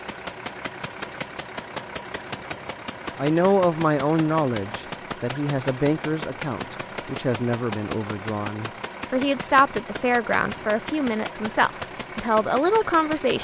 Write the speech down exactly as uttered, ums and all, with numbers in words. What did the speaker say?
I know of my own knowledge that he has a banker's account, which has never been overdrawn. For he had stopped at the fairgrounds for a few minutes himself, and held a little conversation